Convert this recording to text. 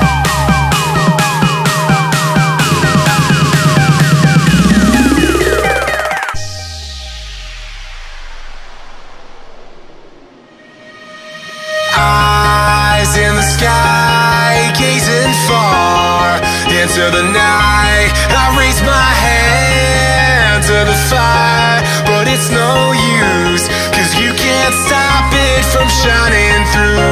Eyes in the sky, gazing far into the night. I raise my hand to the fire, but it's no use, 'cause you can't stop it from shining through.